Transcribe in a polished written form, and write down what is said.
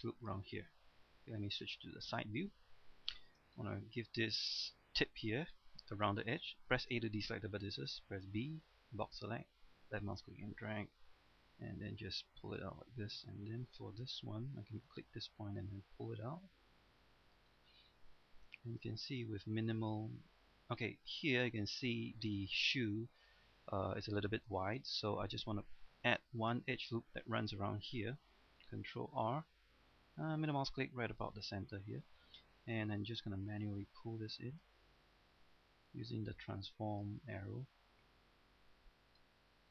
around here. Okay, let me switch to the side view. I want to give this tip here a rounded edge. Press A to deselect the vertices. Press B, box select, left mouse click and drag, and then just pull it out like this. And then for this one, I can click this point and then pull it out. And you can see with minimal. Okay, here you can see the shoe is a little bit wide, so I just want to add one edge loop that runs around here. Control R, middle mouse click right about the center here, and I'm just going to manually pull this in using the transform arrow.